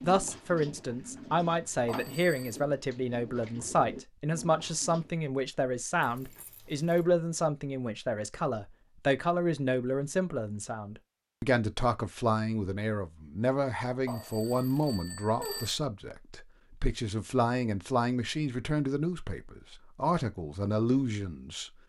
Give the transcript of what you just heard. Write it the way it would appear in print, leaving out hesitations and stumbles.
Thus, for instance, I might say that hearing is relatively nobler than sight, inasmuch as something in which there is sound is nobler than something in which there is colour, though colour is nobler and simpler than sound. I began to talk of flying with an air of never having for one moment dropped the subject. Pictures of flying and flying machines returned to the newspapers. Articles and allusions